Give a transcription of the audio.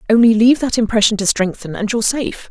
Only leave that impression to strengthen and you're safe.